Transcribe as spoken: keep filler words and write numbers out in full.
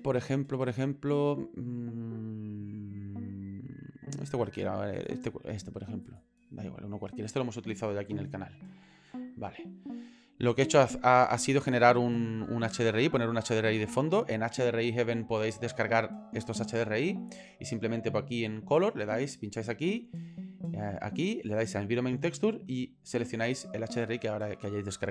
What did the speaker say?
Por ejemplo, por ejemplo... Mmm, este cualquiera, este, este por ejemplo. Da igual, uno cualquiera. Este lo hemos utilizado ya aquí en el canal. Vale. Lo que he hecho ha, ha, ha sido generar un, un H D R I, poner un H D R I de fondo. En H D R I Heaven podéis descargar estos H D R I y simplemente por aquí en Color le dais, pincháis aquí, eh, aquí, le dais a Environment Texture y seleccionáis el H D R I que ahora que hayáis descargado.